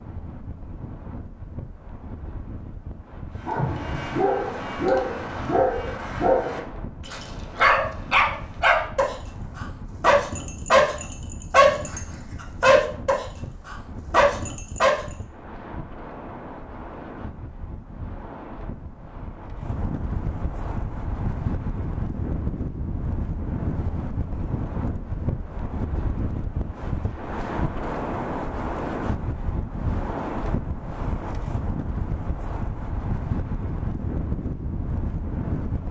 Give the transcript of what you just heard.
(no speech)